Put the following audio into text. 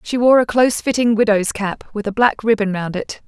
She wore a close-fitting widow's cap with a black ribbon round it.